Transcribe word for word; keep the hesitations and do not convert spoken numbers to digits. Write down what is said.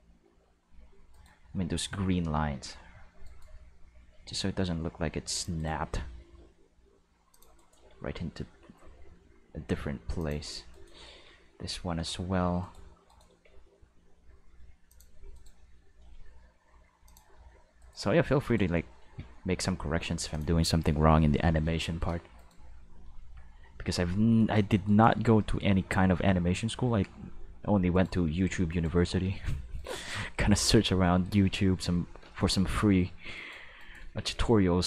I mean those green lines, just so it doesn't look like it's snapped right into a different place. This one as well. So yeah, feel free to like make some corrections if I'm doing something wrong in the animation part, because I've n I did not go to any kind of animation school. I only went to YouTube University. Kind of search around YouTube some for some free uh, tutorials